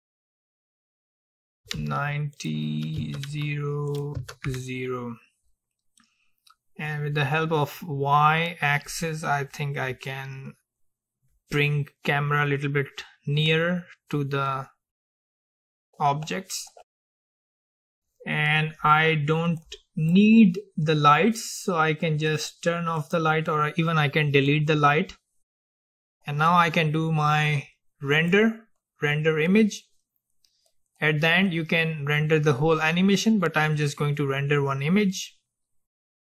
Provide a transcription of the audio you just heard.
9000, and with the help of y-axis I think I can bring camera a little bit nearer to the objects, and I don't need the lights, so I can just turn off the light, or even I can delete the light. And now I can do my render image. At the end you can render the whole animation, but I'm just going to render one image.